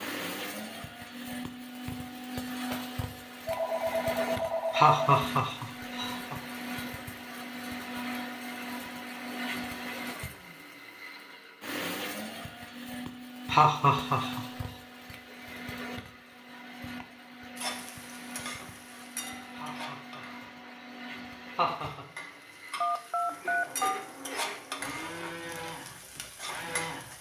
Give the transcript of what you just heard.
Ha ha ha. Ha ha ha ha.